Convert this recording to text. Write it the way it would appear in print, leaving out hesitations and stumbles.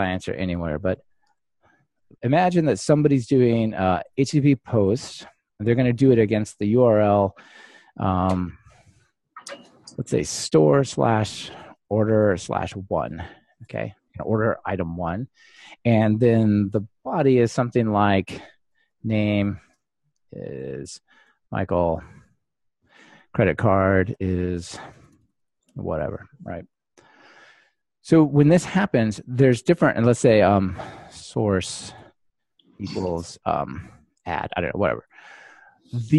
answer anywhere, but imagine that somebody's doing HTTP post. They're going to do it against the URL, let's say store/order/1, okay, order item 1. And then the body is something like name is Michael, credit card is whatever, right? So when this happens, there's different, and let's say source equals add, I don't know, whatever.